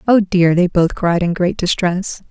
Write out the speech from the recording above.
Oh dear, they both cried in great distress.